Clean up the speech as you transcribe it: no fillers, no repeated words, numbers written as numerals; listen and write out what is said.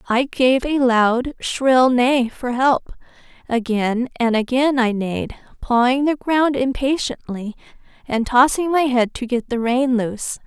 I gave a loud, shrill neigh for help. Again and again I neighed, pawing the ground impatiently and tossing my head to get the rein loose.